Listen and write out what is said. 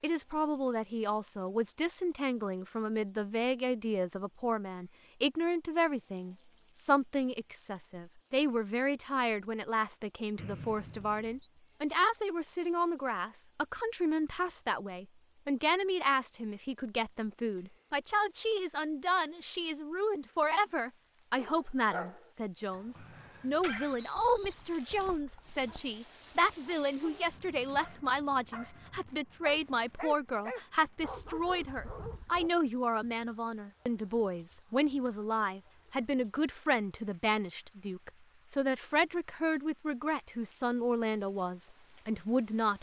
It is probable that he also was disentangling from amid the vague ideas of a poor man, ignorant of everything, something excessive. They were very tired when at last they came to the Forest of Arden, and as they were sitting on the grass a countryman passed that way, and Ganymede asked him if he could get them food. "My child, she is undone, she is ruined for ever." "I hope, madam," said Jones, "no villain—" "Oh, Mr. Jones," said she, "that villain who yesterday left my lodgings hath betrayed my poor girl, hath destroyed her. I know you are a man of honour." And Du Bois, when he was alive, had been a good friend to the banished Duke, so that Frederick heard with regret whose son Orlando was, and would not